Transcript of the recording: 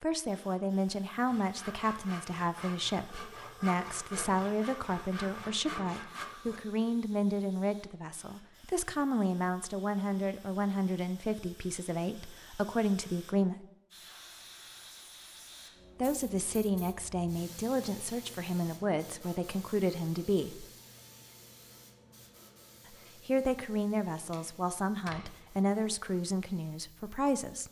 First, therefore, they mention how much the captain is to have for his ship. Next, the salary of the carpenter or shipwright, who careened, mended, and rigged the vessel. This commonly amounts to 100 or 150 pieces of 8, according to the agreement. Those of the city next day made diligent search for him in the woods, where they concluded him to be. Here they careen their vessels, while some hunt, and others cruise in canoes for prizes.